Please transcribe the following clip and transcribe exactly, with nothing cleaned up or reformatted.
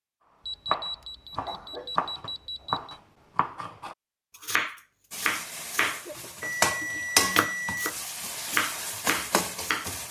(no speech)